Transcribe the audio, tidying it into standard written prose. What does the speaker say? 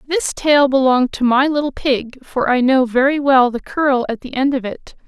This tail belonged to my little pig, for I know very well the curl at the end of it.